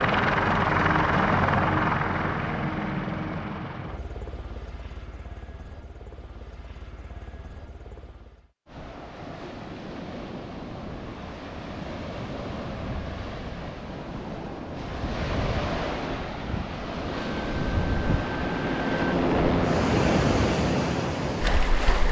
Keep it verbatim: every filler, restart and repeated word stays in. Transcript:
(no speech)